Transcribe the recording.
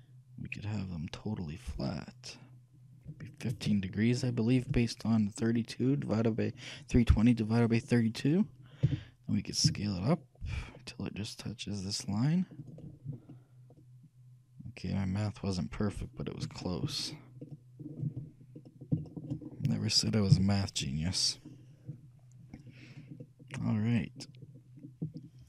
We could have them totally flat. It'd be 15 degrees, I believe, based on 32 divided by 320 divided by 32. And we could scale it up until it just touches this line. Okay, my math wasn't perfect, but it was close. Never said I was a math genius. All right.